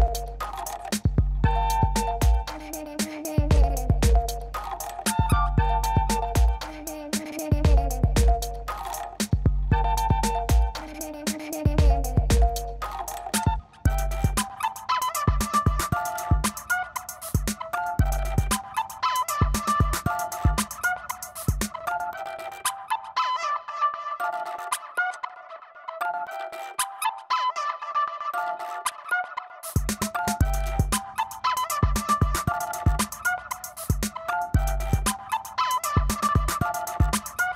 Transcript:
(no speech)